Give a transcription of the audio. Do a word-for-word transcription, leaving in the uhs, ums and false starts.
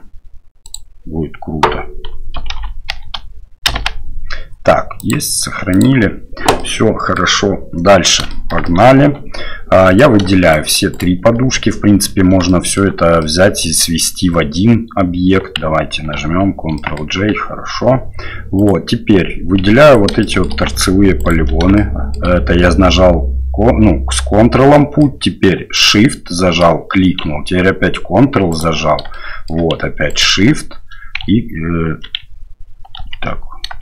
Будет круто. Так, есть, сохранили. Все хорошо. Дальше погнали. Я выделяю все три подушки. В принципе, можно все это взять и свести в один объект. Давайте нажмем контрол джей. Хорошо. Вот, теперь выделяю вот эти вот торцевые полигоны. Это я нажал ну, с контролом путь. Теперь Shift зажал, кликнул. Теперь опять контрол зажал. Вот, опять Shift. И... Э, так.